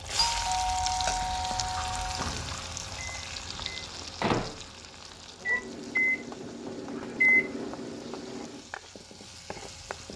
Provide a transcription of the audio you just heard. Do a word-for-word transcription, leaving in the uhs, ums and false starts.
(no speech)